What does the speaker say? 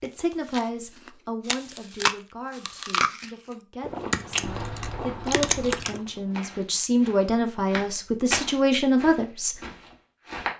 It signifies a want of due regard to, and a forgetfulness of, the delicate attentions which seem to identify us with the situation of others.